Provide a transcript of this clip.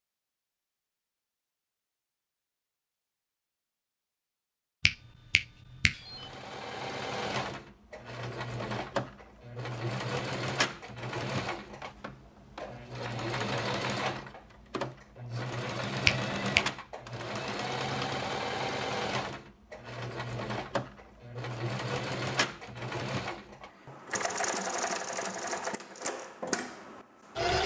(no speech)